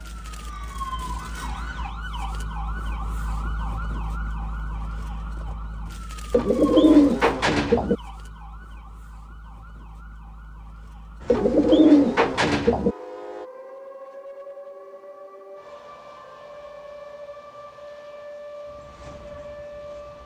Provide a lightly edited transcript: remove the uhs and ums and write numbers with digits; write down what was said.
(no speech)